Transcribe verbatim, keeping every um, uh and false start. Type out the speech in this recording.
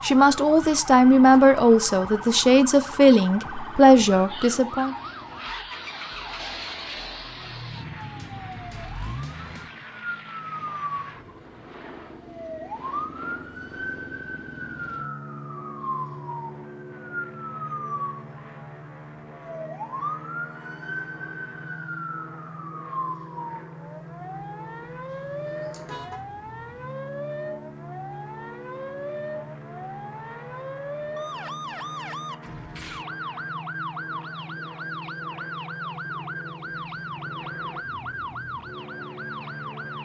She must all this time remember also that the shades of feeling, pleasure, disappointment,